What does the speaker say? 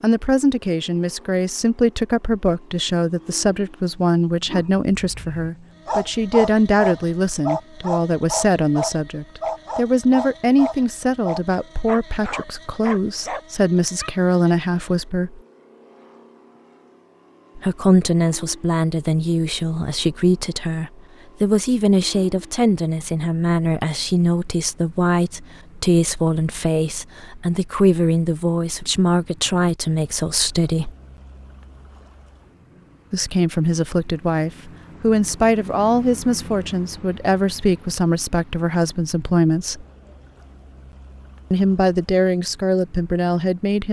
On the present occasion, Miss Grace simply took up her book to show that the subject was one which had no interest for her, but she did undoubtedly listen to all that was said on the subject. "There was never anything settled about poor Patrick's clothes," said Mrs. Carroll in a half-whisper. Her countenance was blander than usual as she greeted her. There was even a shade of tenderness in her manner as she noticed the white, tear-swollen face and the quiver in the voice which Margaret tried to make so steady. This came from his afflicted wife, who in spite of all his misfortunes would ever speak with some respect of her husband's employments. Him by the daring Scarlet Pimpernel had made him